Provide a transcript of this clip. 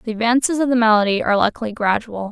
The advances of the malady are luckily gradual.